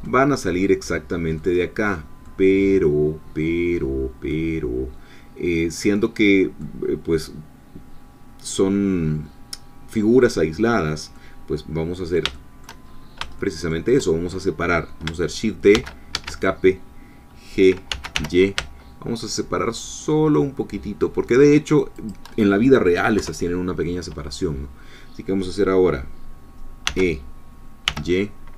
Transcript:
van a salir exactamente de acá, pero, siendo que pues son figuras aisladas, pues vamos a hacer precisamente eso, vamos a separar, vamos a hacer Shift D, escape, G, Y, vamos a separar solo un poquitito, porque de hecho en la vida real esas tienen una pequeña separación, ¿no? Así que vamos a hacer ahora E, Y,